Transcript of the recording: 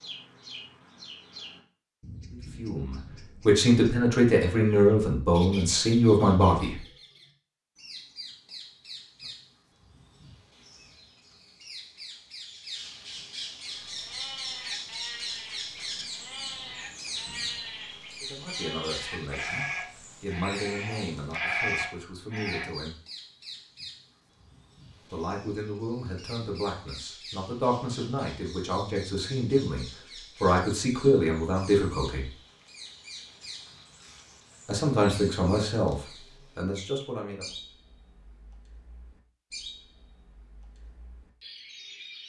Perfume, which seemed to penetrate every nerve and bone and sinew of my body. There might be another explanation. It might have been a name and not the face which was familiar to him. The light within the room had turned to blackness, not the darkness of night in which objects are seen dimly, for I could see clearly and without difficulty. I sometimes think so myself, and that's just what I mean.